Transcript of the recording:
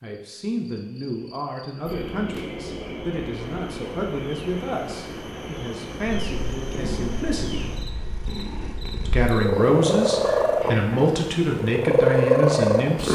I have seen the new art in other countries, but it is not so ugly as with us. It has fancy, it has simplicity. Scattering roses, and a multitude of naked Dianas and nymphs